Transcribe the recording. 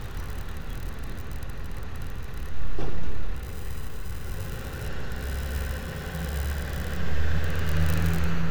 (no speech)